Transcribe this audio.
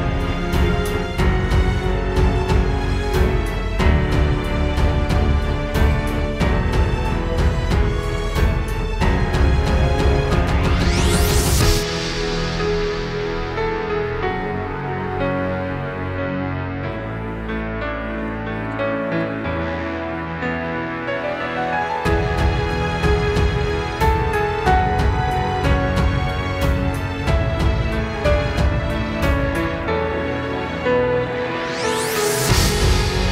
(no speech)